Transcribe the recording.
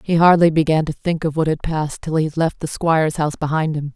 He hardly began to think of what had passed till he left the squire's house behind him.